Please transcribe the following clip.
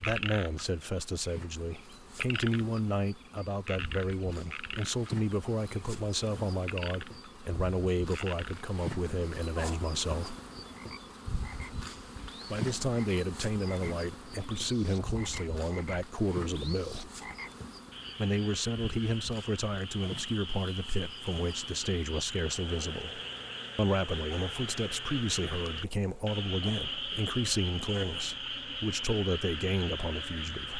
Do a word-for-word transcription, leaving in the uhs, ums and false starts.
That man, said Festa savagely, came to me one night about that very woman, insulted me before I could put myself on my guard, and ran away before I could come up with him and avenge myself. By this time they had obtained another light and pursued him closely along the back quarters of the mill. When they were settled, he himself retired to an obscure part of the pit from which the stage was scarcely visible. Rapidly, and the footsteps previously heard became audible again, increasing in clearness, which told that they gained upon the fugitive.